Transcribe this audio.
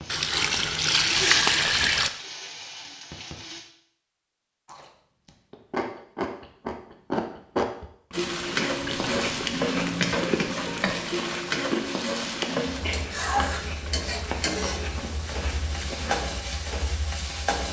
(no speech)